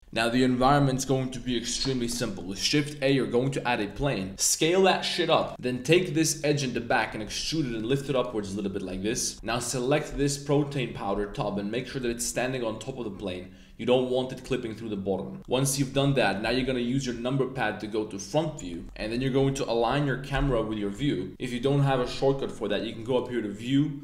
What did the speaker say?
Now the environment's going to be extremely simple. With Shift A, you're going to add a plane. Scale that shit up. Then take this edge in the back and extrude it and lift it upwards a little bit like this. Now select this protein powder tub and make sure that it's standing on top of the plane. You don't want it clipping through the bottom. Once you've done that, now you're going to use your number pad to go to front view, and then you're going to align your camera with your view. If you don't have a shortcut for that, you can go up here to view,